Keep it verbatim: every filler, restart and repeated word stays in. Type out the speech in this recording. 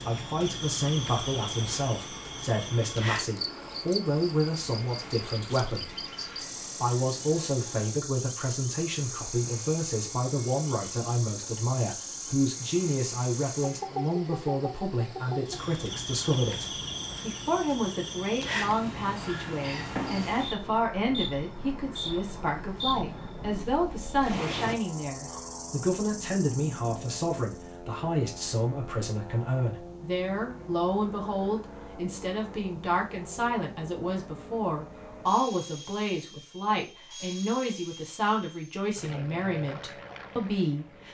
"I fight the same battle as himself," said Mister Massey, "although with a somewhat different weapon. I was also favoured with a presentation copy of verses by the one writer I most admire, whose genius I reverenced long before the public and its critics discovered it." Before him was a great long passageway, and at the far end of it he could see a spark of light, as though the sun were shining there. "The governor tendered me half a sovereign, the highest sum a prisoner can earn. There, lo and behold, instead of being dark and silent as it was before, all was ablaze with light, and noisy with the sound of rejoicing and merriment. B.